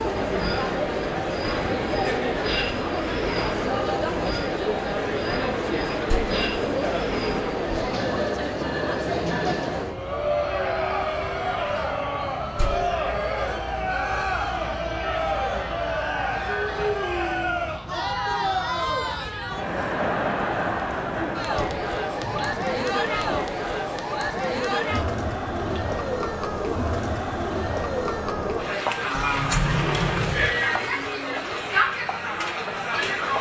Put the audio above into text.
(no speech)